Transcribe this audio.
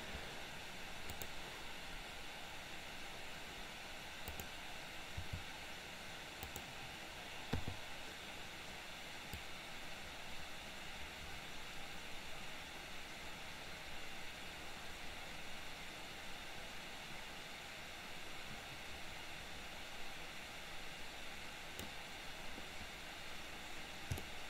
(no speech)